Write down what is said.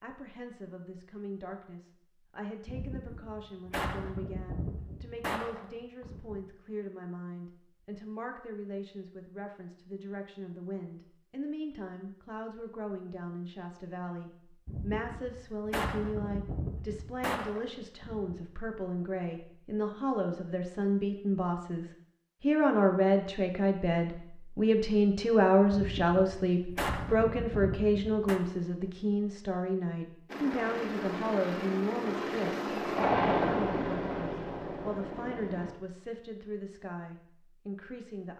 Apprehensive of this coming darkness, I had taken the precaution when the storm began to make the most dangerous points clear to my mind, and to mark their relations with reference to the direction of the wind. In the meantime, clouds were growing down in Shasta Valley. Massive swelling cumuli, displaying delicious tones of purple and gray in the hollows of their sun-beaten bosses. Here on our red trachyte bed, we obtained 2 hours of shallow sleep, broken for occasional glimpses of the keen, starry night, down into the hollows of enormous drifts, while the finer dust was sifted through the sky, increasing the